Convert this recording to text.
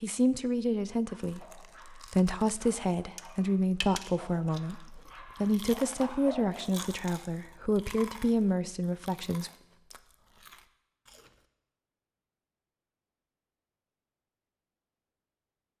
He seemed to read it attentively, then tossed his head and remained thoughtful for a moment. Then he took a step in the direction of the traveler, who appeared to be immersed in reflections.